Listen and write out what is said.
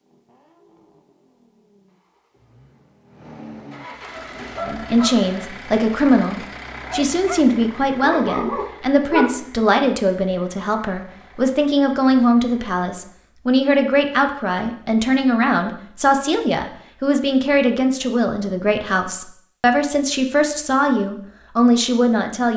in chains, like a criminal. She soon seemed to be quite well again, and the Prince, delighted to have been able to help her, was thinking of going home to the palace, when he heard a great outcry, and turning around, saw Celia, who was being carried against her will into the great house. "Ever since she first saw you, only she would not tell